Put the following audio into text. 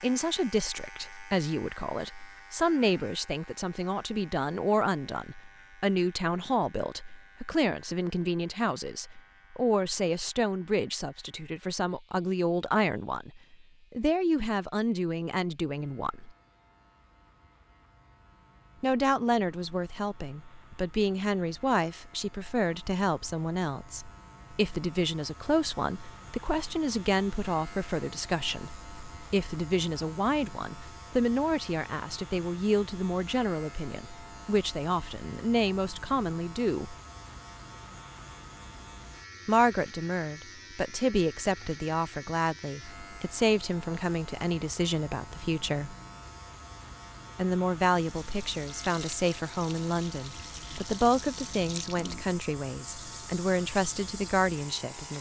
In such a district, as you would call it, some neighbors think that something ought to be done or undone. A new town hall built, a clearance of inconvenient houses, or, say, a stone bridge substituted for some ugly old iron one. There you have undoing and doing in one. No doubt Leonard was worth helping, but being Henry's wife, she preferred to help someone else. If the division is a close one, the question is again put off for further discussion. If the division is a wide one, the minority are asked if they will yield to the more general opinion, which they often, nay, most commonly do. Margaret demurred, but Tibby accepted the offer gladly. It saved him from coming to any decision about the future. And the more valuable pictures found a safer home in London, but the bulk of the things went country ways, and were entrusted to the guardianship of